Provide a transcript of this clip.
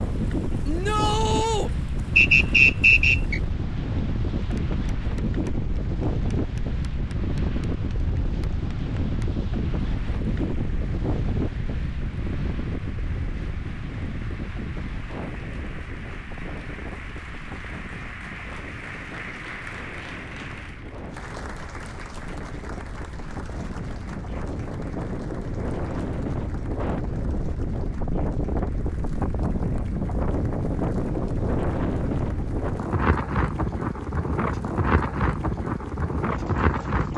No!